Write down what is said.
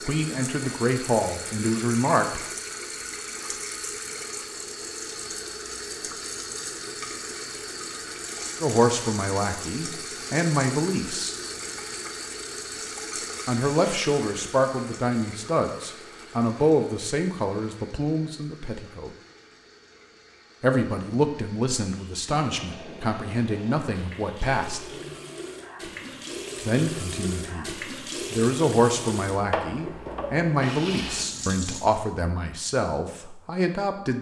The Queen entered the great hall, and it was remarked a horse for my lackey and my valise. On her left shoulder sparkled the diamond studs, on a bow of the same color as the plumes in the petticoat. Everybody looked and listened with astonishment, comprehending nothing of what passed. Then, continued he, there is a horse for my lackey and my valise. For to offer them myself, I adopted